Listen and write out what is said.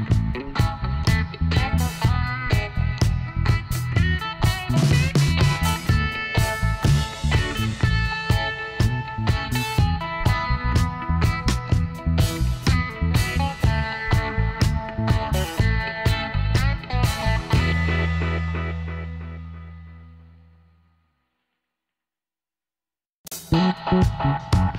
(no speech)